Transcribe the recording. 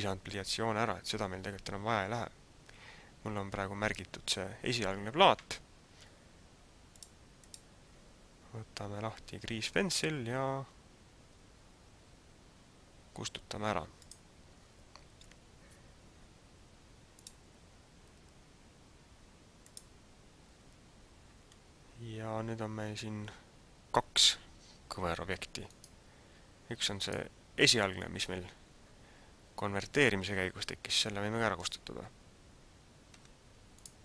ampliatsioon ära, et seda meil tegelikult enam vaja ei lähe. Mul on praegu märgitud see esialgne plaat. Võtame lahti Grease Pencil ja kustutame ära. Ja nüüd on meil siin 2 kõverobjekti. Üks on see esialgne, mis meil konverteerimise käigus tekkis, selle võime ka ära kustutada.